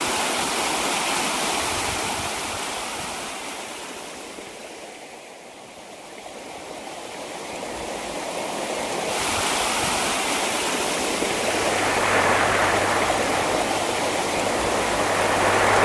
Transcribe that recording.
(no speech)